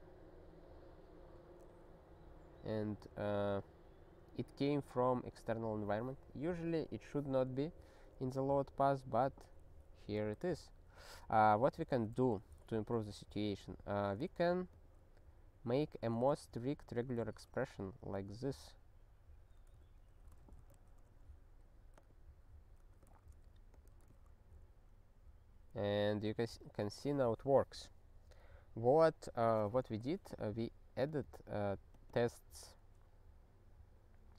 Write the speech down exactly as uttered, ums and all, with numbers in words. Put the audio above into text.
and uh, it came from external environment. Usually it should not be in the load path, but here it is. Uh, what we can do to improve the situation? Uh, we can make a more strict regular expression like this. And you can, can see now it works. What uh, what we did, uh, we added uh, tests